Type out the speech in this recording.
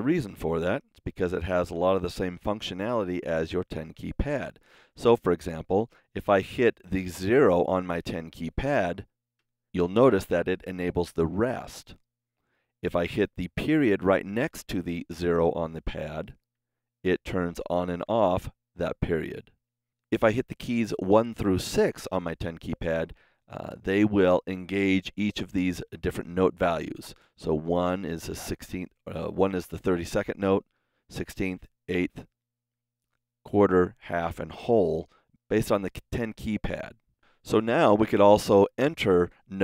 The reason for that is because it has a lot of the same functionality as your 10-key pad. So for example, if I hit the 0 on my 10-key pad, you'll notice that it enables the rest. If I hit the period right next to the 0 on the pad, it turns on and off that period. If I hit the keys 1 through 6 on my 10-key pad, they will engage each of these different note values. So 1 is the 32nd note, 16th, 8th, quarter, half, and whole based on the 10-key pad. So now we could also enter